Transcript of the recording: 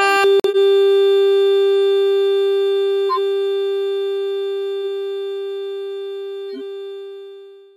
(no speech)